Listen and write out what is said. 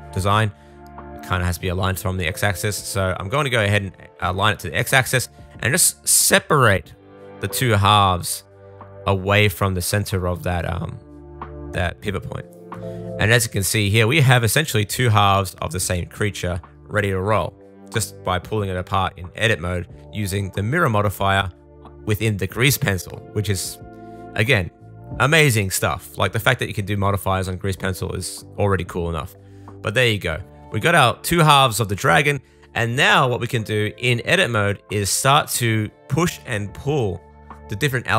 design. It kind of has to be aligned from the x-axis. So I'm going to go ahead and align it to the x-axis and just separate the two halves away from the center of that that pivot point. And as you can see here, we have essentially two halves of the same creature ready to roll, just by pulling it apart in edit mode using the mirror modifier within the grease pencil, which is, again, amazing stuff. Like, the fact that you can do modifiers on grease pencil is already cool enough. But there you go. We got our two halves of the dragon, and now what we can do in edit mode is start to push and pull the different